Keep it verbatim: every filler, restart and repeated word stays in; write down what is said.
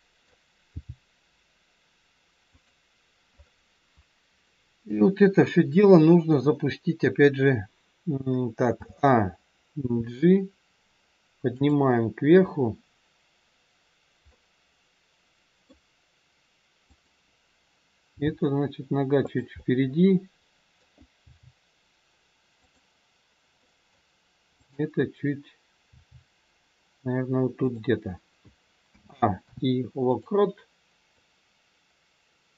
И вот это все дело нужно запустить опять же. Так, А, G. Поднимаем кверху. Это значит нога чуть впереди. Это чуть, наверное, вот тут где-то. А, и локрот.